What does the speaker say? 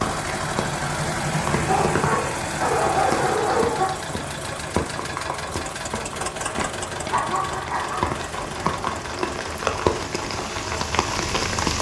(no speech)